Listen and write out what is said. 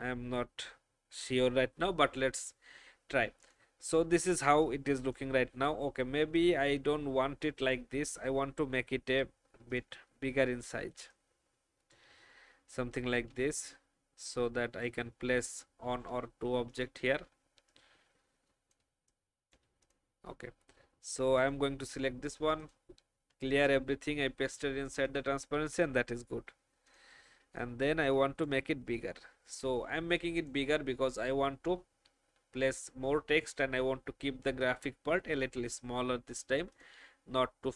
I am not sure right now, but let's try. So this is how it is looking right now. Okay, maybe I don't want it like this. I want to make it a bit bigger in size, something like this, so that I can place 1 or 2 objects here. Okay, so I am going to select this one, clear everything. I pasted inside the transparency, and that is good. And then I want to make it bigger. So I am making it bigger because I want to place more text, and I want to keep the graphic part a little smaller this time, not too